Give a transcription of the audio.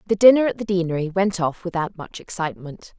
The dinner at the deanery went off without much excitement.